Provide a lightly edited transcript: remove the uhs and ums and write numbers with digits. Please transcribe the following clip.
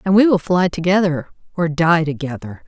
and we will fly together or die together.